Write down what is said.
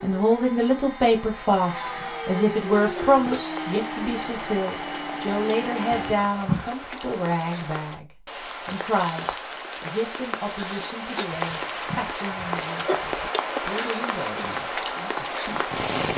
and holding the little paper fast, as if it were a promise yet to be fulfilled, Jo laid her head down on a comfortable rag bag and cried, as if in opposition to the rain, passing through the window.